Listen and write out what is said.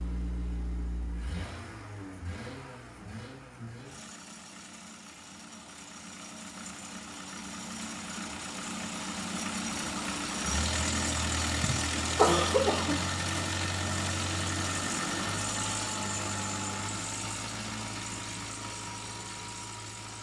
(no speech)